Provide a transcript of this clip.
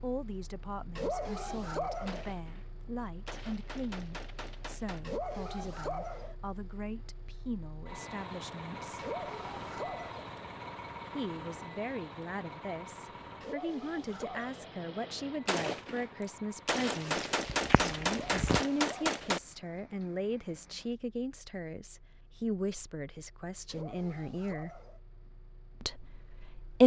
All these departments are solid and bare, light and clean. So, thought Isabel, are the great penal establishments. He was very glad of this, for he wanted to ask her what she would like for a Christmas present. And as soon as he had kissed her and laid his cheek against hers, he whispered his question in her ear.